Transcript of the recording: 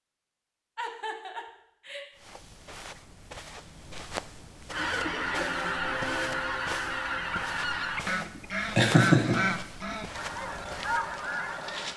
(no speech)